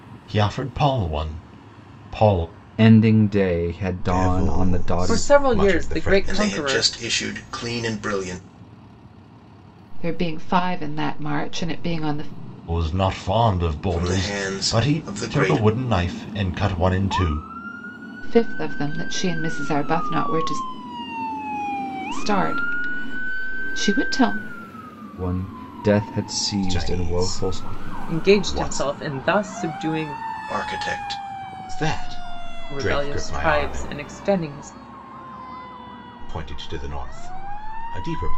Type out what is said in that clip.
He offered Paul one. Paul. Ending day had dawned on the daughters. For several years, the great conqueror. And they had just issued clean and brilliant. There being 5 in that march, and it being on the. Was not fond of boulders, but he took a wooden knife and cut one in 2. 5th of them that she and Mrs. Arbuthnot were to start. She would tell. One death had seized in woeful. Engaged himself in thus subduing. Architect. What's that? Rebellious tribes and extending his. Pointed to the north. A deeper.